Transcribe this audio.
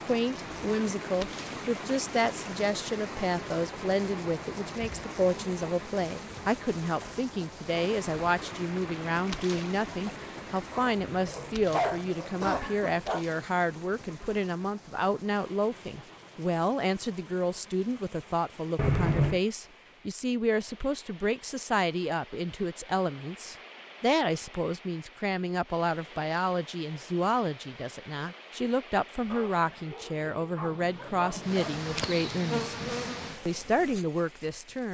quaint, whimsical, with just that suggestion of pathos blended with it which makes the fortunes of a play. I couldn't help thinking today, as I watched you moving round doing nothing, how fine it must feel for you to come up here after your hard work and put in a month of out and out loafing." "Well," answered the girl student, with a thoughtful look upon her face, "you see, we are supposed to break society up into its elements. That, I suppose, means cramming up a lot of biology and zoology, does it not?" She looked up from her rocking chair over her Red Cross knitting with great earnestness. "Starting the work this term.